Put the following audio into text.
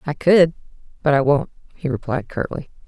"I could, but I won't," he replied curtly.